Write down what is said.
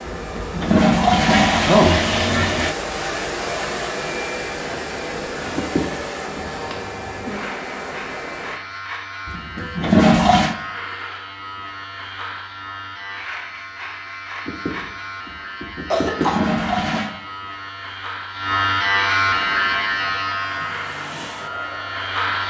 Oh,